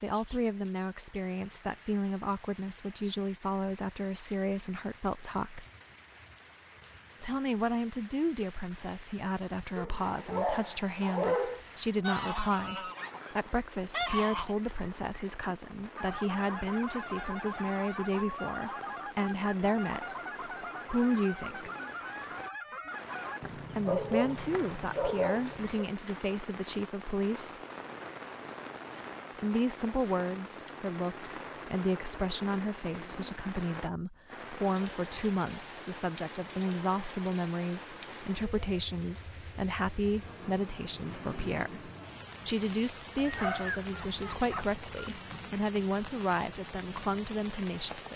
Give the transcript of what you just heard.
All three of them now experienced that feeling of awkwardness which usually follows after a serious and heartfelt talk. "Tell me what I am to do, dear princess," he added after a pause, and touched her hand as she did not reply. At breakfast, Pierre told the princess, his cousin, that he had been to see Princess Mary the day before, and had there met... whom do you think? "And this man too," thought Pierre, looking into the face of the chief of police. And these simple words, her look, and the expression on her face which accompanied them, formed for 2 months the subject of inexhaustible memories, interpretations, and happy meditations for Pierre. She deduced the essentials of his wishes quite correctly, and having once arrived at them clung to them tenaciously.